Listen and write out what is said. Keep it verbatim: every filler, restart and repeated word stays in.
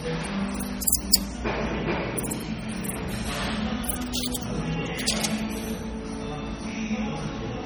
(no speech)